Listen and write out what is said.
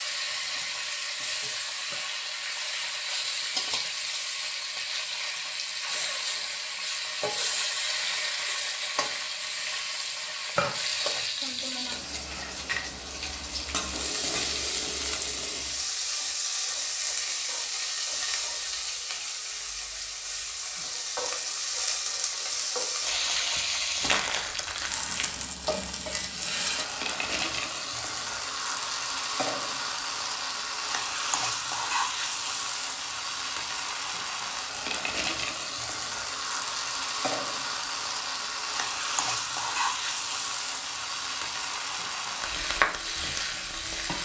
(no speech)